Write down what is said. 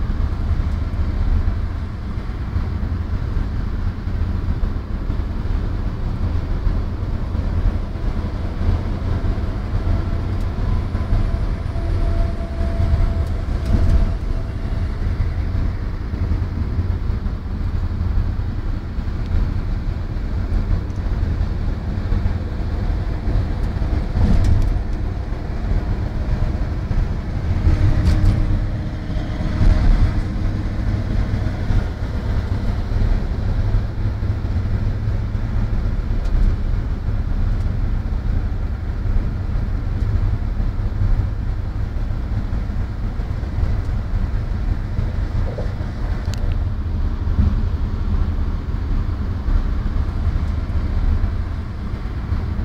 (no speech)